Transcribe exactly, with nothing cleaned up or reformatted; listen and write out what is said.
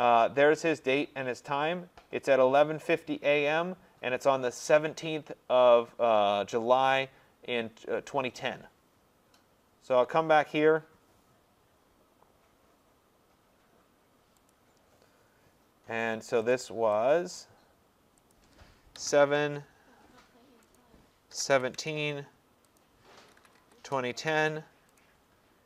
Uh, there's his date and his time. It's at eleven fifty a m and it's on the seventeenth of uh, July in uh, twenty ten. So I'll come back here. And so this was seven seventeen twenty ten.